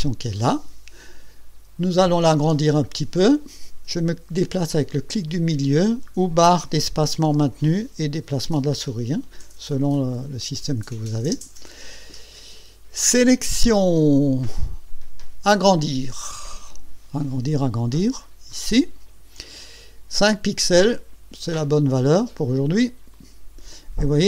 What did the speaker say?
qui est là. Nous allons l'agrandir un petit peu. Je me déplace avec le clic du milieu ou barre d'espacement maintenu et déplacement de la souris, selon le système que vous avez. Sélection, agrandir, agrandir, ici. 5 pixels, c'est la bonne valeur pour aujourd'hui. Et vous voyez,